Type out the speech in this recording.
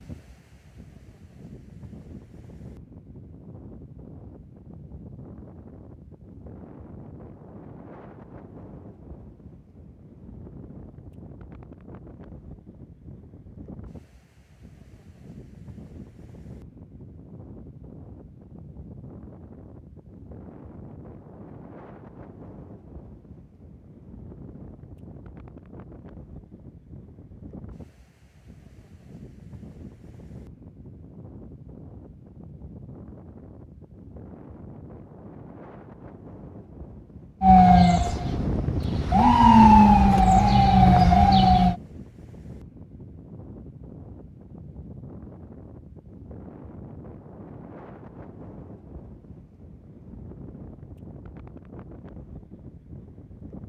(no speech)